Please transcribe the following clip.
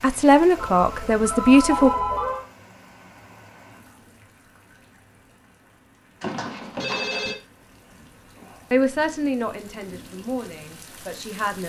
At 11 o'clock there was the beautiful They were certainly not intended for morning, but she had no